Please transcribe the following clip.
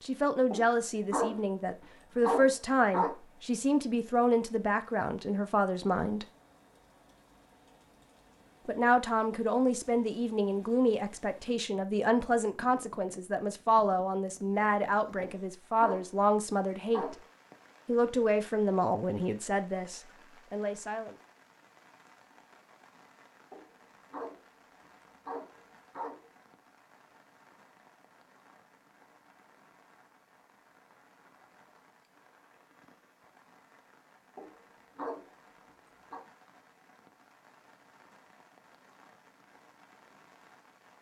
She felt no jealousy this evening that, for the first time, she seemed to be thrown into the background in her father's mind. But now Tom could only spend the evening in gloomy expectation of the unpleasant consequences that must follow on this mad outbreak of his father's long-smothered hate. He looked away from them all when he had said this, and lay silent.